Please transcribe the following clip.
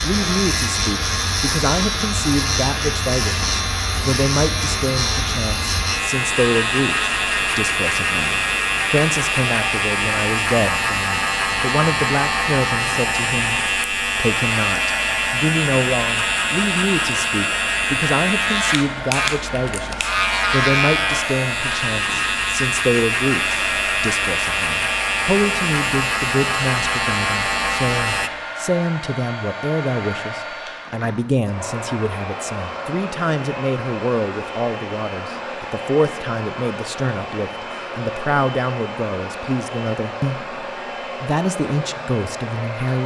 leave me to speak, because I have conceived that which thou wouldst, for they might disdain perchance, since they were brief discourse of mine. Francis came afterward when I was dead from me, but one of the black Puritans said to him, Take him not, do me no wrong, leave me to speak, because I have conceived that which thou wishest, for they might disdain perchance, since they were brief discourse of mine. Holy to me did the good master guide him, saying, Say unto them whate'er thou wishest. And I began, since he would have it so. 3 times it made her whirl with all the waters, but the 4th time it made the stern uplift, and the prow downward go, as pleased another. That is the ancient ghost of the New Harry